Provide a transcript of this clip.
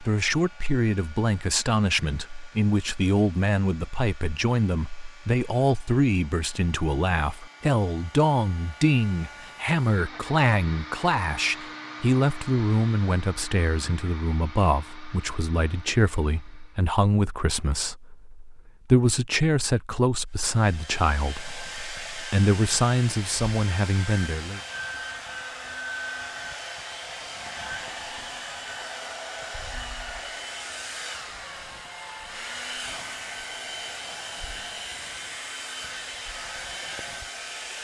After a short period of blank astonishment, in which the old man with the pipe had joined them, they all three burst into a laugh. Hell, dong, ding, hammer, clang, clash. He left the room and went upstairs into the room above, which was lighted cheerfully and hung with Christmas. There was a chair set close beside the child, and there were signs of someone having been there lately.